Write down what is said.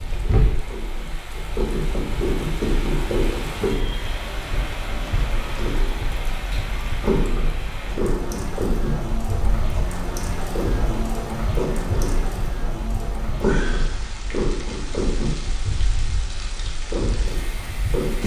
(no speech)